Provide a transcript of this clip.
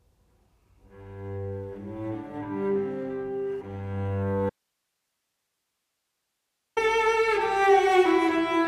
(no speech)